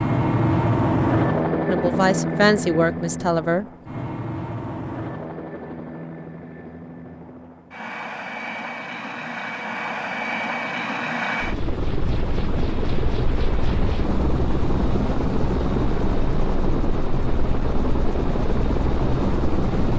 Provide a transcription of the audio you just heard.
Simple fancy work, Miss Tulliver.